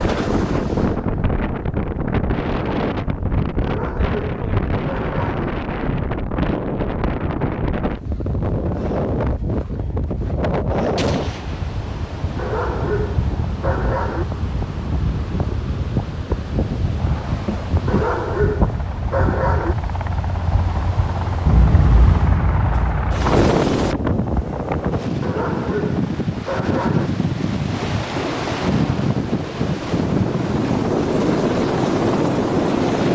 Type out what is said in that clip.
(no speech)